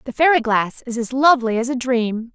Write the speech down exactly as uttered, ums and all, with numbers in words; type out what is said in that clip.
The fairy glass is as lovely as a dream.